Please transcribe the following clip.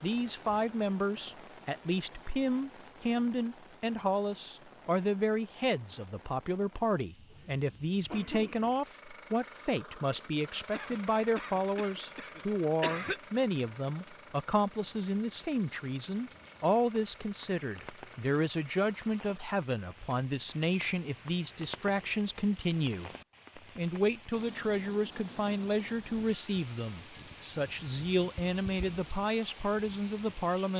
These 5 members, at least Pym, Hampden, and Hollis, are the very heads of the Popular Party, and if these be taken off, what fate must be expected by their followers, who are, many of them, accomplices in the same treason? All this considered, there is a judgment of heaven upon this nation if these distractions continue. And wait till the treasurers could find leisure to receive them. Such zeal animated the pious partisans of the Parliament